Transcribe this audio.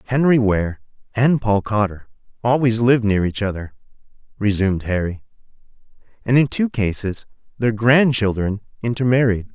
Henry Ware and Paul Cotter always lived near each other, resumed Harry. And in 2 cases, their grandchildren intermarried.